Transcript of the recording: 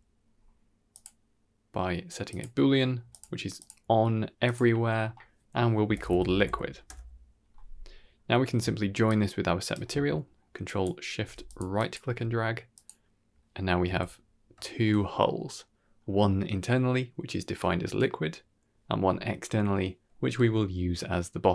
by setting a Boolean, which is on everywhere and will be called liquid. Now we can simply join this with our set material, Control Shift right click and drag. And now we have two hulls, one internally, which is defined as liquid, and one externally, which we will use as the bottom.